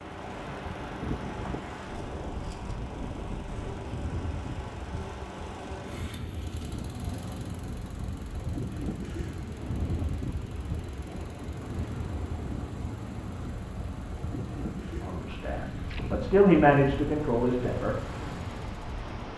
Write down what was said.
But still he managed to control his temper.